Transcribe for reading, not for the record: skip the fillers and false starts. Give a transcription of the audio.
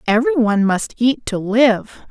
Everyone must eat to live.